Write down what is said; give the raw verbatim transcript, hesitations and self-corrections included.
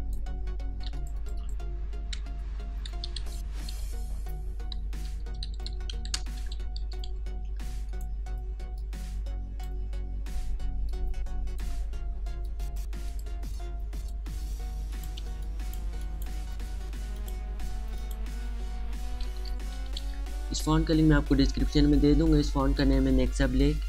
इस फ़ॉन्ट का लिंक मैं आपको डिस्क्रिप्शन में दे दूंगा। इस फ़ॉन्ट का नेम है नेक्सा ब्लैक।